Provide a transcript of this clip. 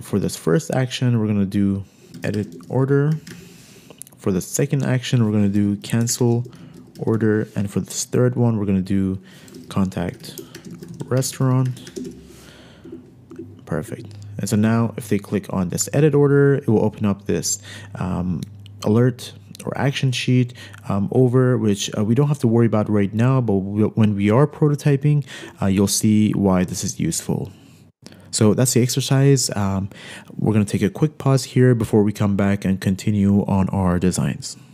For this first action, we're going to do edit order. For the second action, we're going to do cancel order. And for this third one, we're going to do contact restaurant. Perfect. And so now if they click on this edit order, it will open up this alert or action sheet over, which we don't have to worry about right now, but when we are prototyping, you'll see why this is useful. So that's the exercise. We're going to take a quick pause here before we come back and continue on our designs.